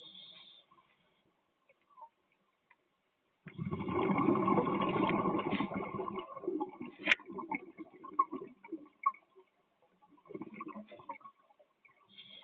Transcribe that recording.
(no speech)